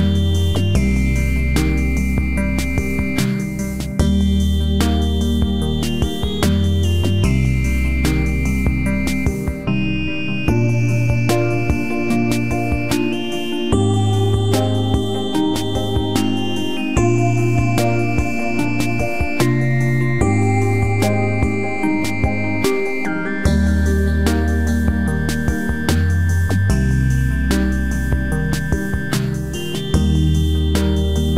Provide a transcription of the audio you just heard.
(no speech)